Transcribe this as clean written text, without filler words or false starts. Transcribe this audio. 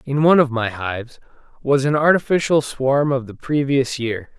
In one of my hives was an artificial swarm of the previous year.